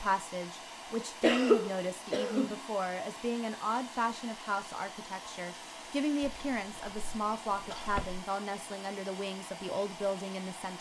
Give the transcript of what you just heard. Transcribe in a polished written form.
passage, which Dane had noticed the evening before as being an odd fashion of house architecture, giving the appearance of the small flock of cabins all nestling under the wings of the old building in the center.